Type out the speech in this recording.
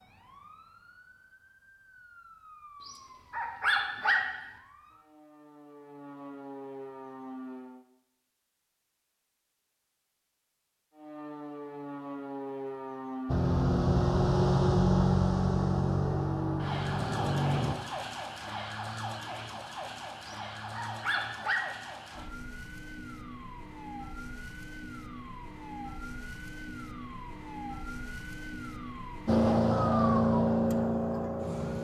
(no speech)